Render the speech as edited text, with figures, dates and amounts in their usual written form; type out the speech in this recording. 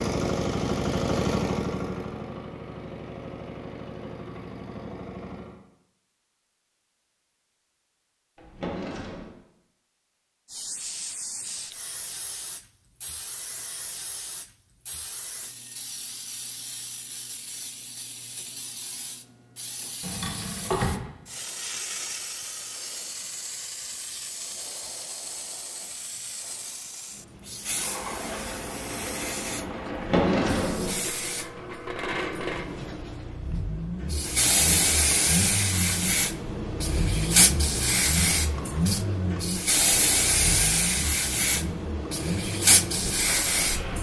(no speech)